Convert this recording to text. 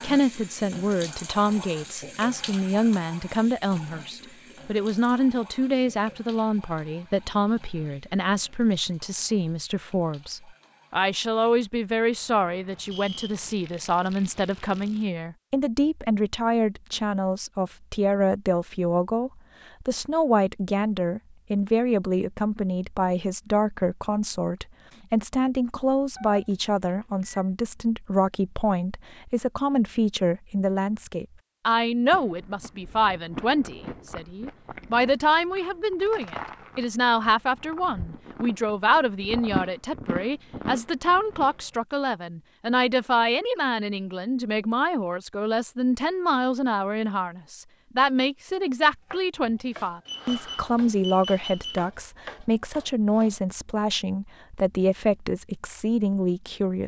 Kenneth had sent word to Tom Gates asking the young man to come to Elmhurst, but it was not until 2 days after the lawn party that Tom appeared and asked permission to see Mr. Forbes. "I shall always be very sorry that you went to the sea this autumn instead of coming here." In the deep and retired channels of Tierra del Fuego, the snow-white gander, invariably accompanied by his darker consort, and standing close by each other on some distant rocky point, is a common feature in the landscape. "I know it must be 5:20, said he, "by the time we have been doing it. It is now 1:30. We drove out of the inn-yard at Tetbury as the town clock struck 11, and I defy any man in England to make my horse go less than 10 miles an hour in harness. That makes it exactly 25. These clumsy loggerhead ducks make such a noise and splashing that the effect is exceedingly curious.